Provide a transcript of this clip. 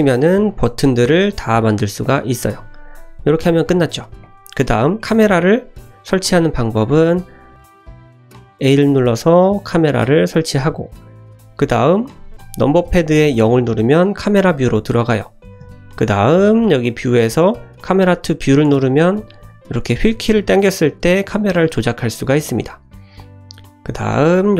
면은 버튼들을 다 만들 수가 있어요. 이렇게 하면 끝났죠. 그 다음 카메라를 설치하는 방법은 A를 눌러서 카메라를 설치하고, 그 다음 넘버패드에 0을 누르면 카메라 뷰로 들어가요. 그 다음 여기 뷰에서 카메라 투 뷰를 누르면 이렇게 휠키를 당겼을 때 카메라를 조작할 수가 있습니다. 그 다음